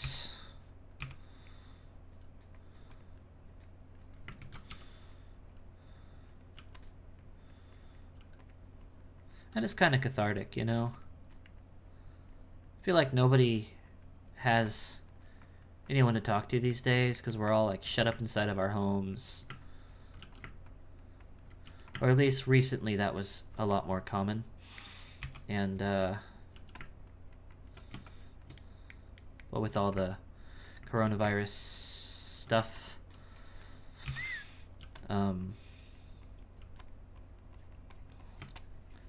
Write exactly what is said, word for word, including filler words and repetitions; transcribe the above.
And it's kind of cathartic, you know? I feel like nobody has anyone to talk to these days because we're all like shut up inside of our homes. Or at least recently that was a lot more common. And, uh... well, with all the coronavirus stuff, um...